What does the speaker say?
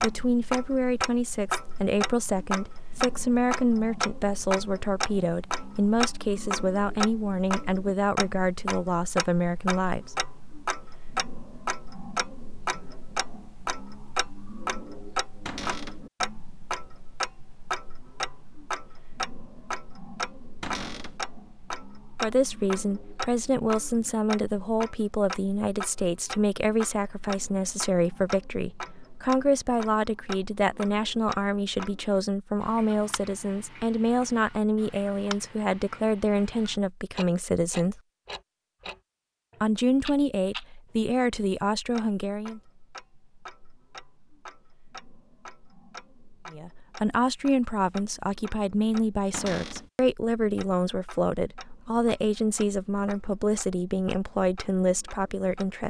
Between February 26th and April 2nd, 6 American merchant vessels were torpedoed, in most cases without any warning and without regard to the loss of American lives. For this reason, President Wilson summoned the whole people of the United States to make every sacrifice necessary for victory. Congress by law decreed that the National Army should be chosen from all male citizens and males not enemy aliens who had declared their intention of becoming citizens. On June 28, the heir to the Austro-Hungarian, an Austrian province occupied mainly by Serbs, great Liberty loans were floated, all the agencies of modern publicity being employed to enlist popular interest.